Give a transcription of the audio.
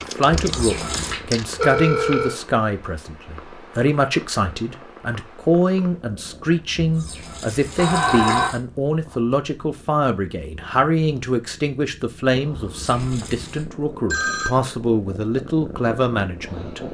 flight of rooks came scudding through the sky presently, very much excited, and cawing and screeching as if they had been an ornithological fire brigade hurrying to extinguish the flames of some distant rookery. Possible with a little clever management